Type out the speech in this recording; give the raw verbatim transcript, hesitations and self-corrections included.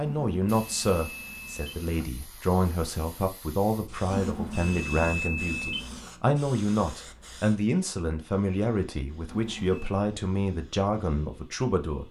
"I know you're not, sir," said the lady, drawing herself up with all the pride of offended rank and beauty. "I know you not, and the insolent familiarity with which you apply to me the jargon of a troubadour